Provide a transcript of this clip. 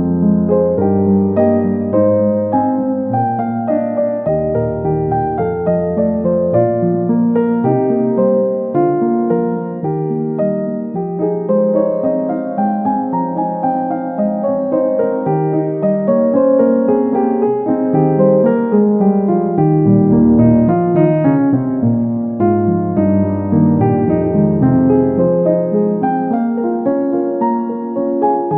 (no speech)